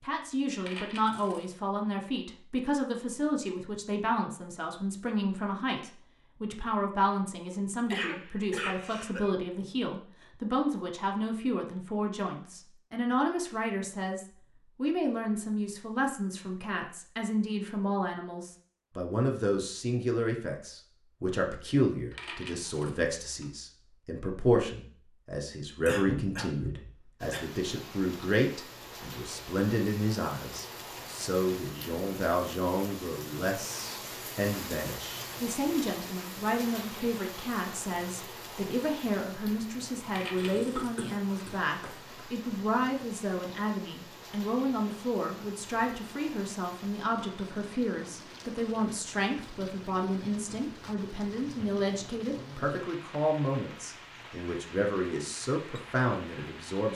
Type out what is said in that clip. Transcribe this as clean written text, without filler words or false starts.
Cats usually, but not always, fall on their feet because of the facility with which they balance themselves when springing from a height, which power of balancing is in some degree produced by the flexibility of the heel, the bones of which have no fewer than 4 joints. An anonymous writer says, "We may learn some useful lessons from cats, as indeed from all animals, by one of those singular effects which are peculiar to this sort of ecstasies, in proportion as his reverie continued, as the bishop grew great and resplendent in his eyes, so did Jean Valjean grow less and vanish." The same gentleman, writing of a favorite cat, says that if a hair of her mistress's head were laid upon the animal's back, it would writhe as though in agony, and rolling on the floor, would strive to free herself from the object of her fears. That they want strength, both of body and instinct, are dependent and ill-educated. Perfectly calm moments, in which reverie is so profound that it absorbs